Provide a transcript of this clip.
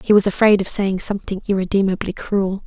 He was afraid of saying something irredeemably cruel.